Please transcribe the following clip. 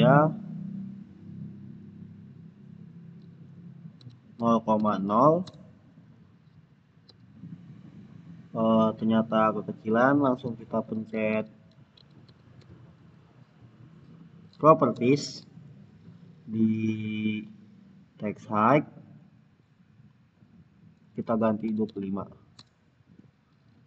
ya 0,0. Ternyata kekecilan, langsung kita pencet properties di text height, kita ganti 25.